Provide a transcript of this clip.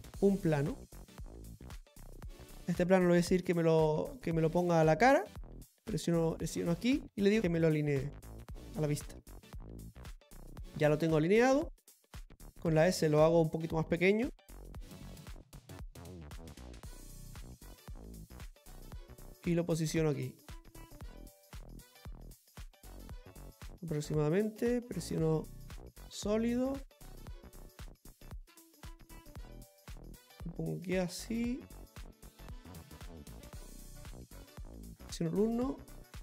un plano. Este plano le voy a decir que me lo ponga a la cara. Presiono aquí y le digo que me lo alinee a la vista. Ya lo tengo alineado. Con la S lo hago un poquito más pequeño. Y lo posiciono aquí. Aproximadamente. Presiono sólido. Lo pongo aquí así. Presiono el 1.